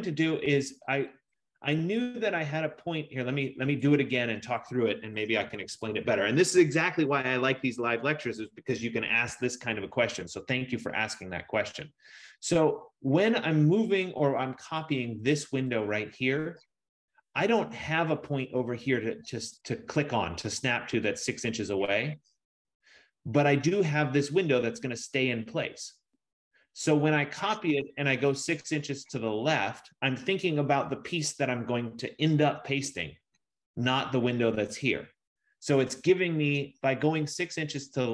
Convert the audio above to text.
to do is I knew that I had a point here. Let me do it again and talk through it, and maybe I can explain it better. And this is exactly why I like these live lectures, is because you can ask this kind of a question. So thank you for asking that question. So when I'm moving or I'm copying this window right here, I don't have a point over here to click on, to snap to, that's 6 inches away. But I do have this window that's going to stay in place. So when I copy it and I go 6 inches to the left, I'm thinking about the piece that I'm going to end up pasting, not the window that's here. So it's giving me, by going 6 inches to the